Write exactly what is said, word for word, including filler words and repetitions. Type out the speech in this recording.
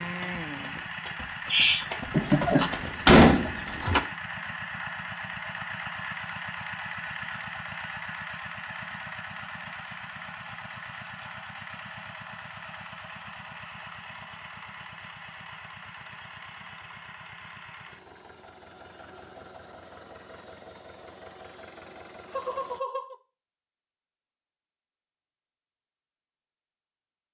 (no speech)